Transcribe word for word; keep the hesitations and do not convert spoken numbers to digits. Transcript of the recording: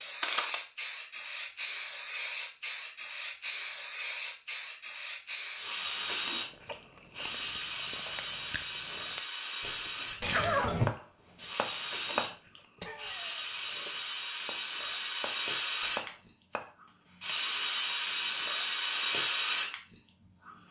(no speech)